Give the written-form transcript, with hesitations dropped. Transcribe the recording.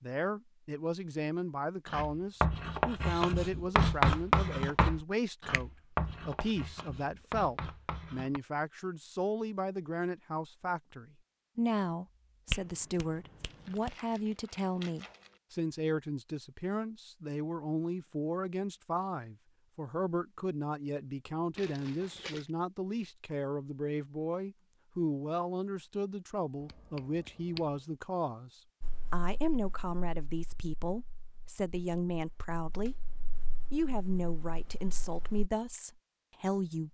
There, it was examined by the colonists, who found that it was a fragment of Ayrton's waistcoat, a piece of that felt manufactured solely by the Granite House factory. "Now," said the steward, "what have you to tell me?" Since Ayrton's disappearance, they were only 4 against 5, for Herbert could not yet be counted, and this was not the least care of the brave boy, who well understood the trouble of which he was the cause. "I am no comrade of these people," said the young man proudly. "You have no right to insult me thus. Hell, you